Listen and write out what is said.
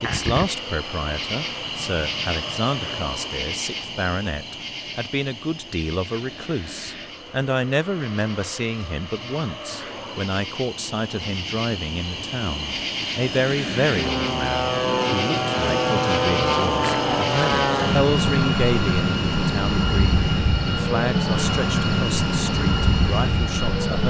Its last proprietor, Sir Alexander Carstairs, 6th Baronet, had been a good deal of a recluse, and I never remember seeing him but once, when I caught sight of him driving in the town. A very, very old man, who looked like what he really was, a hermit. Bells ring gaily in the little town green, and flags are stretched across the street, and rifle shots are heard